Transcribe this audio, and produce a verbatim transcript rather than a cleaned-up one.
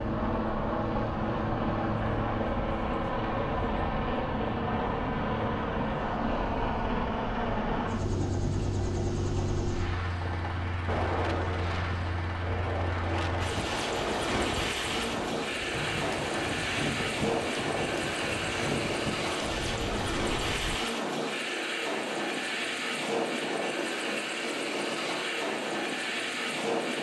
(no speech)